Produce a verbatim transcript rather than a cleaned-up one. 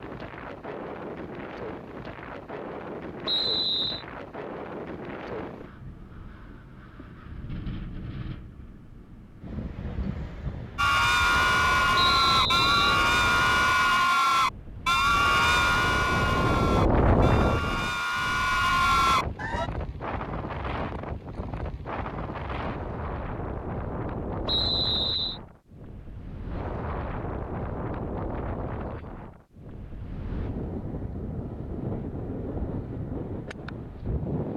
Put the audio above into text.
(no speech)